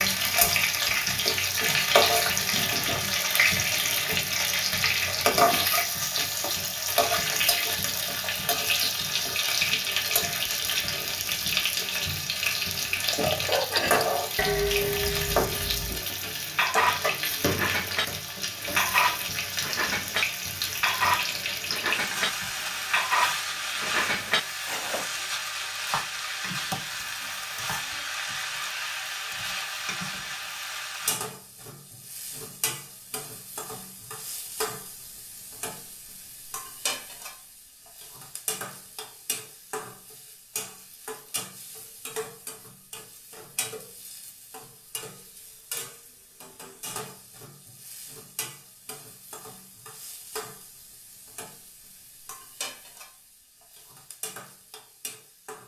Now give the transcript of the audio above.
(no speech)